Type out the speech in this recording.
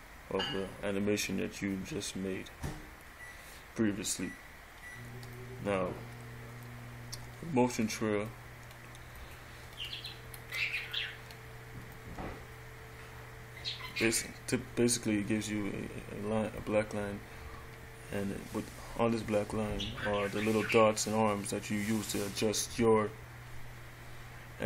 of the animation that you just made previously. Now, the motion trail basically gives you a black line, and with on this black line are the little dots and arms that you use to adjust your